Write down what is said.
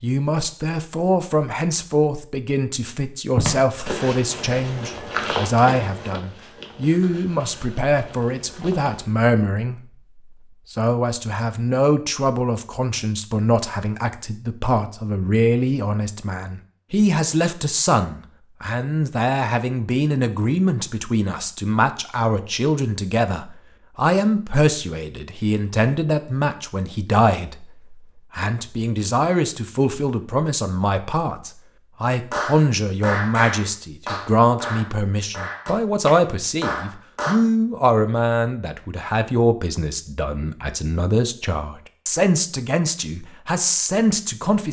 You must therefore from henceforth begin to fit yourself for this change, as I have done. You must prepare for it without murmuring, so as to have no trouble of conscience for not having acted the part of a really honest man. He has left a son, and there having been an agreement between us to match our children together, I am persuaded he intended that match when he died, and being desirous to fulfill the promise on my part, I conjure your majesty to grant me permission. By what I perceive, you are a man that would have your business done at another's charge. Sensed against you, has sent to confiscate